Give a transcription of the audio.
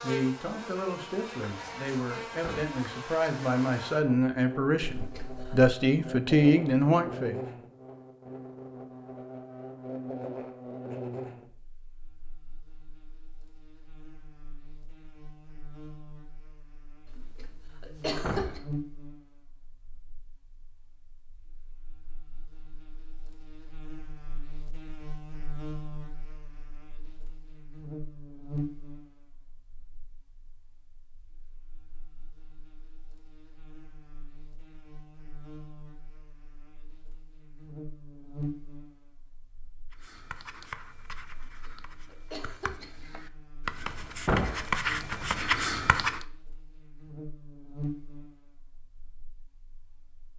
He talked a little stiffly. They were evidently surprised by my sudden apparition, dusty, fatigued, and white-faced.